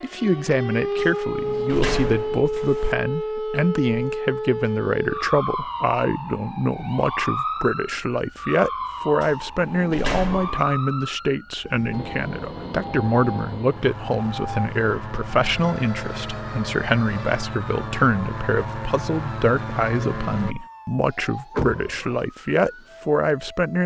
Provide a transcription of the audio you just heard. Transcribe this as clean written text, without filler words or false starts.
If you examine it carefully, you will see that both the pen and the ink have given the writer trouble. I don't know much of British life yet, for I've spent nearly all my time in the States and in Canada. Dr. Mortimer looked at Holmes with an air of professional interest, and Sir Henry Baskerville turned a pair of puzzled, dark eyes upon me. Much of British life yet, for I've spent nearly